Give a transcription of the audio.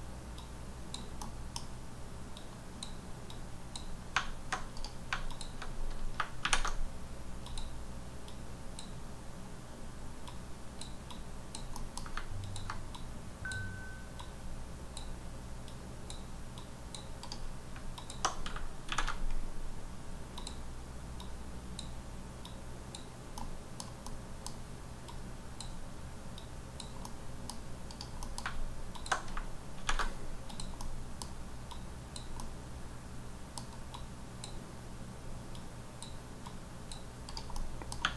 (no speech)